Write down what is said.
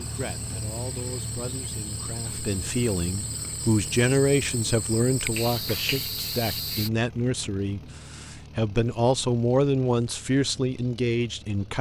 regret that all those brothers in craft and feeling, whose generations have learned to walk a ship's deck in that nursery, have been also more than once fiercely engaged in